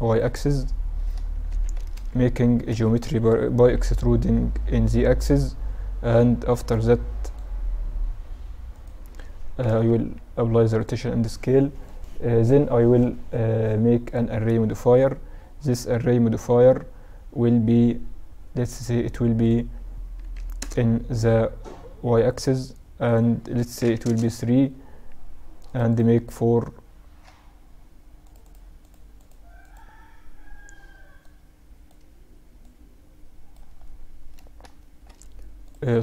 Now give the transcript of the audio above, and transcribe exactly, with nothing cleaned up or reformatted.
y-axis, making a geometry by, by extruding in the axis, and after that uh, I will apply the rotation and the scale. Uh, then I will uh, make an array modifier. This array modifier will be, let's say it will be in the y-axis, and let's say it will be three, and make four uh,